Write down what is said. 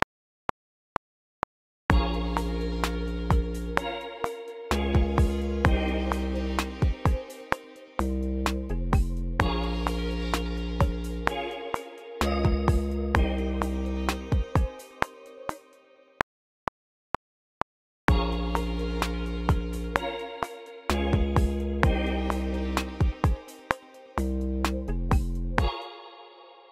(no speech)